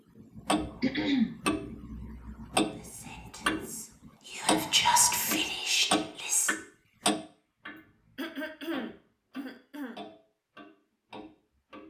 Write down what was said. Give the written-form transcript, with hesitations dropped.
The sentence you have just finished. Listen.